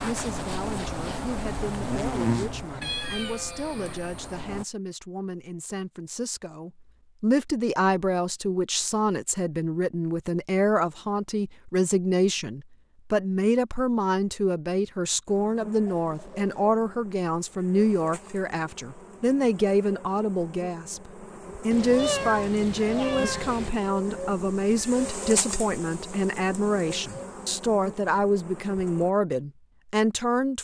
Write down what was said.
Mrs. Ballinger, who had been the belle of Richmond and was still adjudged the handsomest woman in San Francisco, lifted the eyebrows to which sonnets had been written with an air of haughty resignation, but made up her mind to abate her scorn of the North and order her gowns from New York hereafter. Then they gave an audible gasp, induced by an ingenuous compound of amazement, disappointment, and admiration, start that I was becoming morbid, and turned